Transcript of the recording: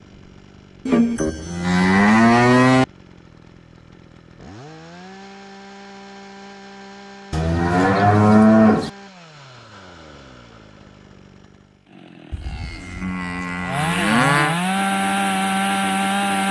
(no speech)